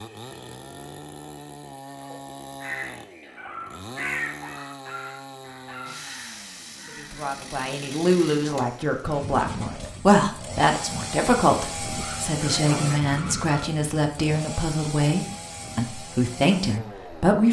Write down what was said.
By any Lulus like your Cole Blackmore. Well, that's more difficult, said the Shaggy Man, scratching his left ear in a puzzled way, who thanked him, but